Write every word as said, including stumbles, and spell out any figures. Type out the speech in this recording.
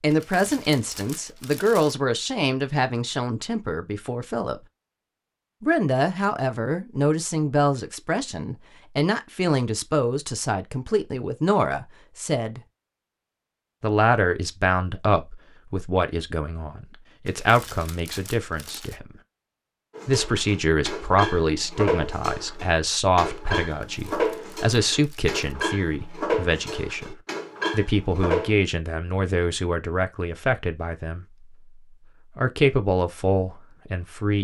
In the present instance, the girls were ashamed of having shown temper before Philip. Brenda, however, noticing Belle's expression, and not feeling disposed to side completely with Nora, said, "The latter is bound up with what is going on. Its outcome makes a difference to him. This procedure is properly stigmatized as soft pedagogy, as a soup kitchen theory of education. The people who engage in them, nor those who are directly affected by them, are capable of full and free